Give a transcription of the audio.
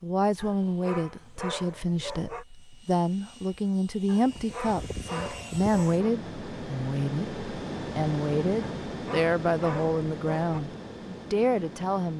The wise woman waited till she had finished it. Then, looking into the empty cup, said, the man waited, and waited, and waited, there by the hole in the ground. Dare to tell him